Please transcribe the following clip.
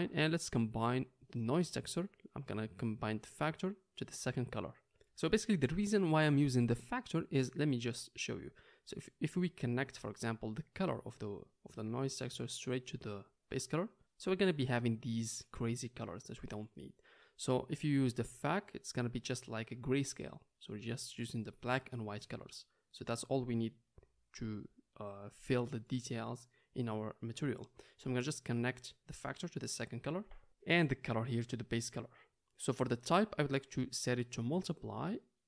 and let's combine the noise texture. I'm gonna combine the factor to the second color. So basically the reason why I'm using the factor is, let me just show you. So if we connect, for example, the color of the noise texture straight to the base color, so we're gonna be having these crazy colors that we don't need. So if you use the fac, it's gonna be just like a grayscale. So we're just using the black and white colors. So that's all we need to fill the details in our material. So I'm gonna just connect the factor to the second color and the color here to the base color. So for the type, I would like to set it to multiply